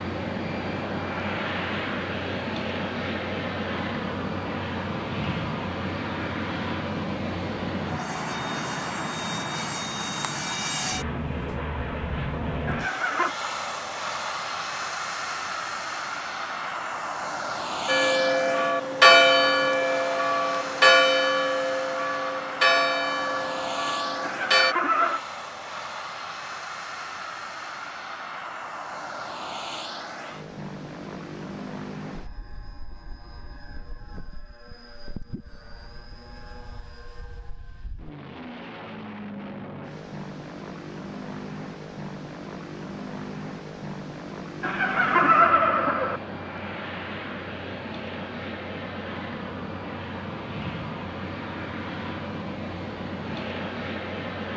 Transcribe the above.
(no speech)